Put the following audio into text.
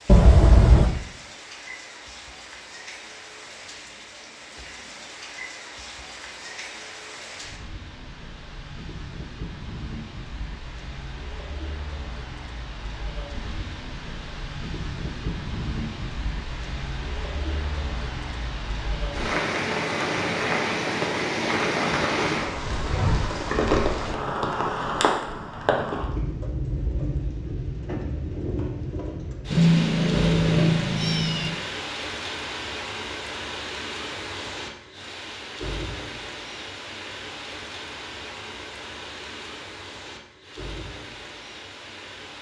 (no speech)